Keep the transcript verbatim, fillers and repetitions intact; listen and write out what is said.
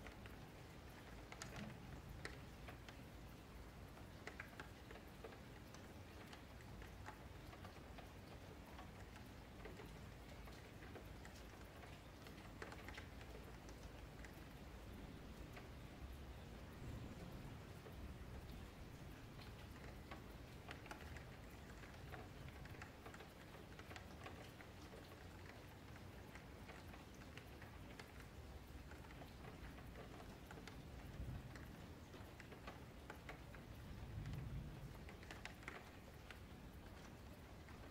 (no speech)